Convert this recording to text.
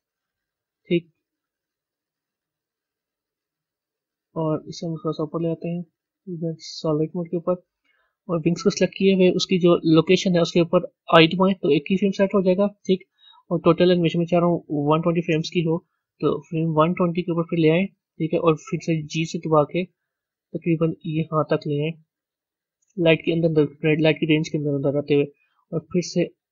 ठीक, और इसे हम थोड़ा सा ऊपर ले आते हैं सॉलिड मोड के ऊपर, और विंग्स को सिलेक्ट किए हुए उसकी जो लोकेशन है उसके ऊपर आई दबाएं तो एक ही फ्रेम सेट हो जाएगा। ठीक, और टोटल एनिमेशन में चाह रहा हूँ 120 फ्रेम्स की हो, तो फ्रेम 120 के ऊपर फिर ले आए। ठीक है, और फिर से जी से दबा के तकरीबन यहाँ तक ले आए, लाइट के अंदर रेड लाइट की रेंज के अंदर आते हुए, और फिर से